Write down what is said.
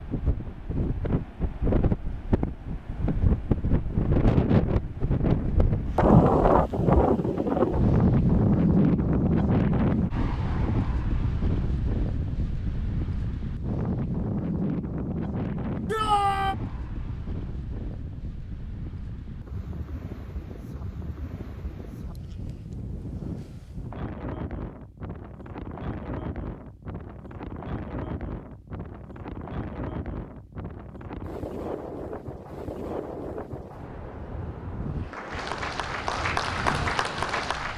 (no speech)